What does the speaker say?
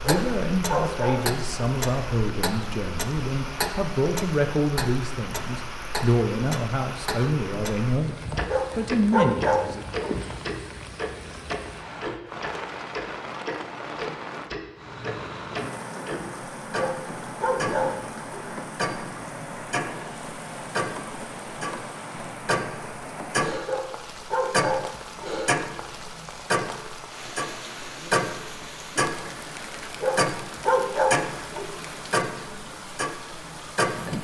Over in past ages, some of our pilgrims journeyed and have brought a record of these things, nor in our house only are they known, but in many houses.